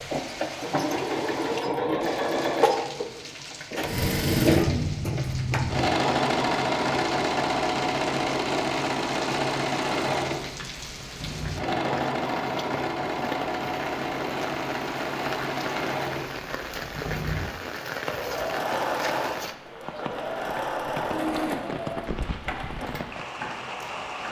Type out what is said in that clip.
(no speech)